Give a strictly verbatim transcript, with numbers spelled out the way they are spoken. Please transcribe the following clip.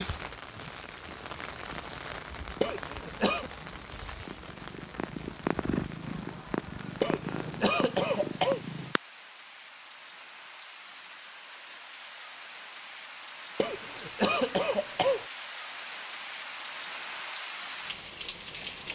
(no speech)